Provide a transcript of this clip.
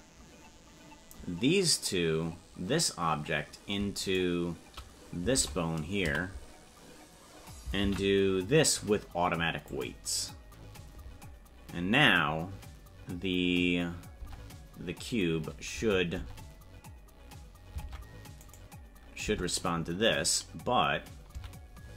these two, this object, into this bone here, and do this with automatic weights. And now the cube should respond to this, but